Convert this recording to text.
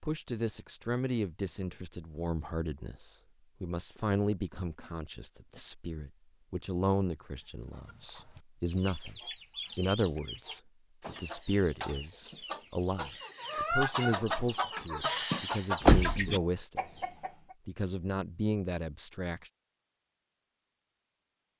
Pushed to this extremity of disinterested warm-heartedness, we must finally become conscious that the Spirit, which alone the Christian loves, is nothing. In other words, that the Spirit is a lie. The person is repulsive to it because of being egoistic, because of not being that abstraction.